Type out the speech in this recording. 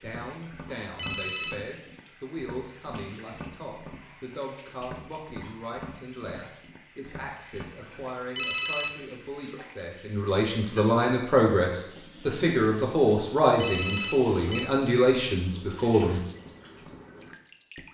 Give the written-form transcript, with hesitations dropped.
Down, down they sped, the wheels humming like a top, the dog-cart rocking right and left, its axis acquiring a slightly oblique set in relation to the line of progress, the figure of the horse rising and falling in undulations before them.